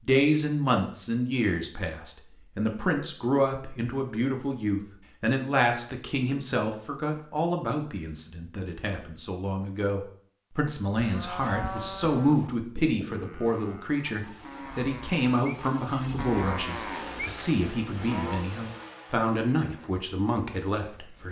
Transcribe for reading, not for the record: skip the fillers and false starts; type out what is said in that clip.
Days and months and years passed, and the Prince grew up into a beautiful youth, and at last the King himself forgot all about the incident that had happened so long ago. Prince Milan's heart was so moved with pity for the poor little creature that he came out from behind the bulrushes to see if he could be of any help. Found a knife which the monk had left for